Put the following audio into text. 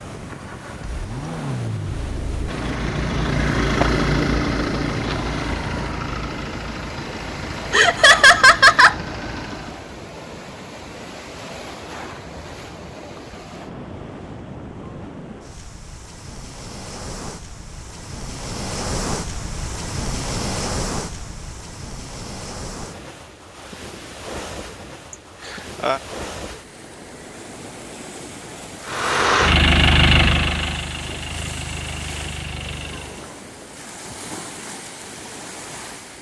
(no speech)